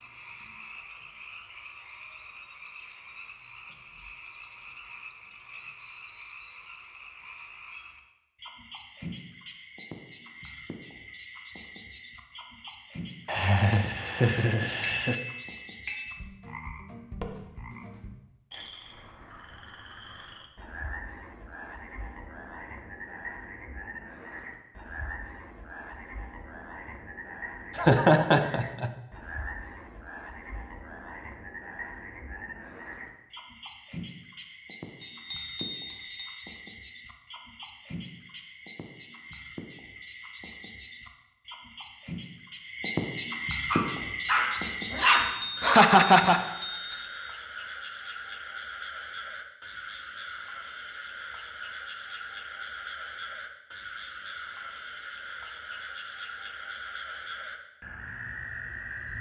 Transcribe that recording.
(no speech)